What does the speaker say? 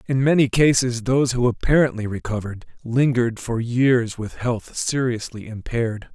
In many cases, those who apparently recovered lingered for years with health seriously impaired.